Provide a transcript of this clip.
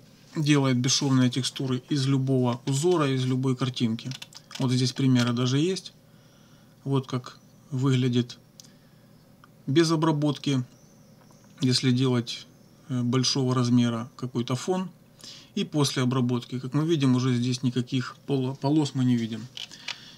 делает бесшовные текстуры из любого узора, из любой картинки. Вот здесь примеры даже есть. Вот как выглядит без обработки, если делать большого размера какой-то фон. И после обработки, как мы видим, уже здесь никаких полос мы не видим.